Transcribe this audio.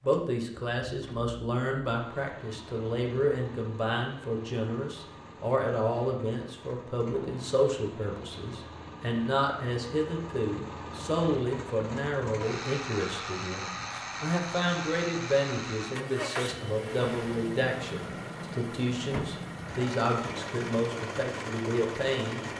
Both these classes must learn by practice to labor and combine for generous or at all events for public and social purposes, and not as hitherto solely for narrowly interested ones. I have found great advantages in this system of double redaction. Institutions, these objects could most effectively be attained